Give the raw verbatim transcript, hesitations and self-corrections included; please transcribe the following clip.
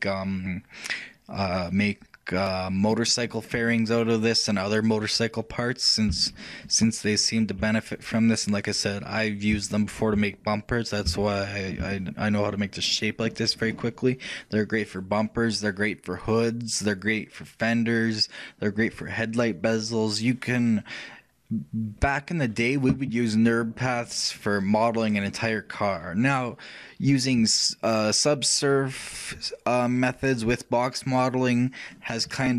um, uh, make uh, motorcycle fairings out of this and other motorcycle parts, since since they seem to benefit from this. And like I said, I've used them before to make bumpers. That's why I, I, I know how to make the shape like this very quickly. They're great for bumpers. They're great for hoods. They're great for fenders. They're great for headlight bezels. You can... Back in the day, we would use NURB paths for modeling an entire car. Now, using uh, subsurf uh, methods with box modeling has kind